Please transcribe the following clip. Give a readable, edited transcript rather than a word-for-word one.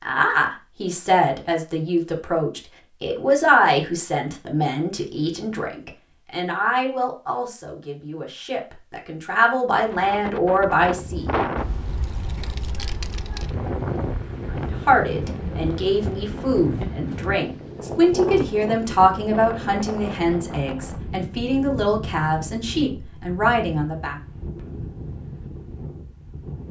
"Ah," he said, as the youth approached, "it was I who sent the men to eat and drink, and I will also give you a ship that can travel by land or by sea." Hearted, and gave me food and drink. Squinty could hear them talking about hunting the hens' eggs, and feeding the little calves and sheep, and riding on the back.